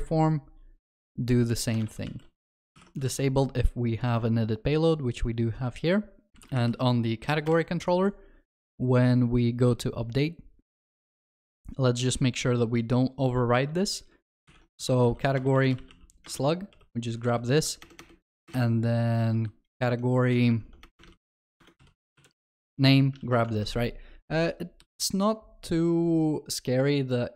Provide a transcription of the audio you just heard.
form, do the same thing. Disabled if we have an edit payload, which we do have here. And on the category controller, when we go to update, let's just make sure that we don't override this. So category slug, we just grab this, and then category name, grab this, right? It's not too scary that